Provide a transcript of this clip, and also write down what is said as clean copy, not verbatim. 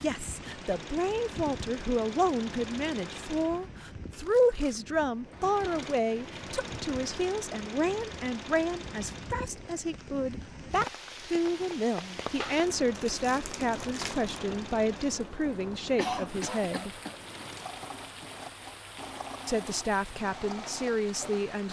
Yes, the brave Walter, who alone could manage 4, threw his drum far away, took to his heels and ran as fast as he could back to the mill. He answered the staff captain's question by a disapproving shake of his head. Said the staff captain seriously and